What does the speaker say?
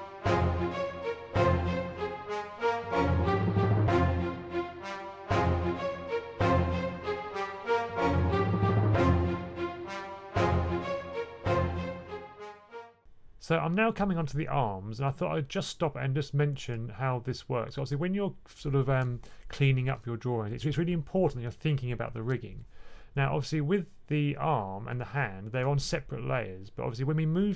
So I'm now coming onto the arms, and I thought I'd just stop and just mention how this works. Obviously, when you're sort of cleaning up your drawing, it's really important that you're thinking about the rigging. Now, obviously, with the arm and the hand, they're on separate layers, but obviously when we move